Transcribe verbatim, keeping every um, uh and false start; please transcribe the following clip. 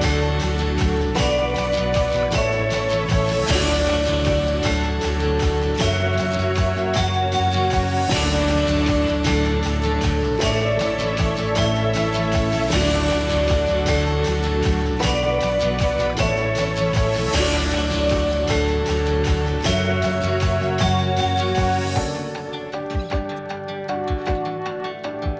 (no speech)